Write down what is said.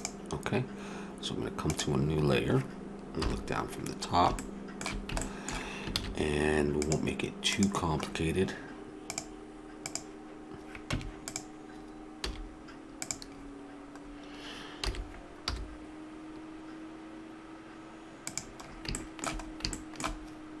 Okay, so I'm going to come to a new layer and look down from the top, and we won't make it too complicated.